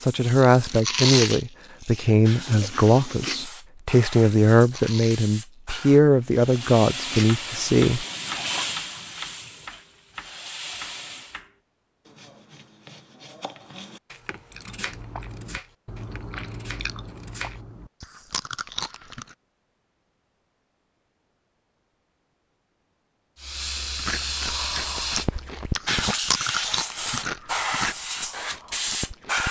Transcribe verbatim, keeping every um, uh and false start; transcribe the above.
such that her aspect inwardly became as Glaucus, tasting of the herb that made him peer of the other gods beneath the sea.